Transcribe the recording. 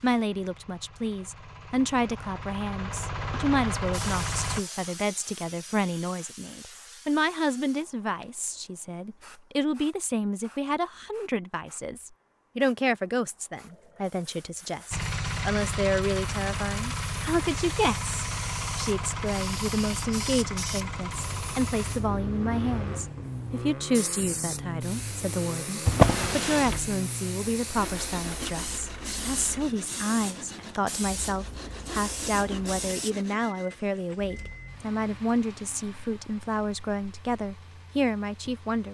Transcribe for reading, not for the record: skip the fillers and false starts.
My lady looked much pleased, and tried to clap her hands, but you might as well have knocked 2 feather beds together for any noise it made. "When my husband is vice," she said, "it'll be the same as if we had 100 vices." "You don't care for ghosts, then?" I ventured to suggest. "Unless they are really terrifying?" "How could you guess?" she exclaimed with the most engaging frankness, and placed the volume in my hands. "If you choose to use that title," said the warden, "but your excellency will be the proper style of dress." How Sylvie's eyes, I thought to myself, half doubting whether even now I were fairly awake. I might have wondered to see fruit and flowers growing together. Here my chief wonder